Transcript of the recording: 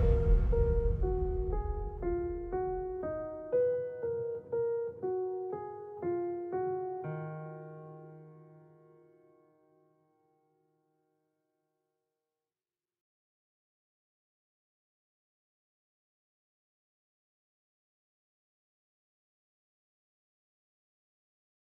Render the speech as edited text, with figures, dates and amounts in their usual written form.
(no speech)